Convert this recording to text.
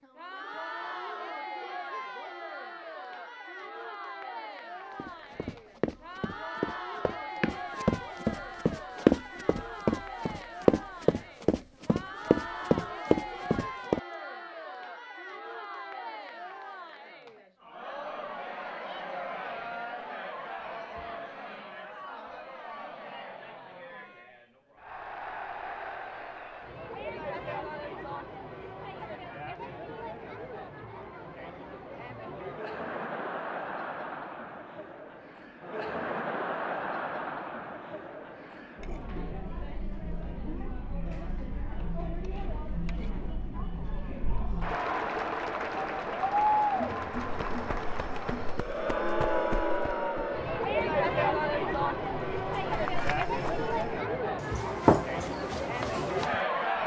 (no speech)